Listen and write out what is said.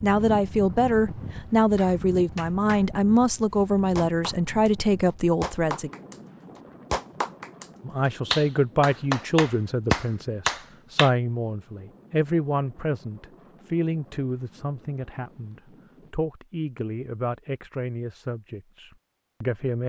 Now that I feel better, now that I've relieved my mind, I must look over my letters and try to take up the old threads again. "I shall say goodbye to you children," said the princess, sighing mournfully. Everyone present, feeling too that something had happened, talked eagerly about extraneous subjects.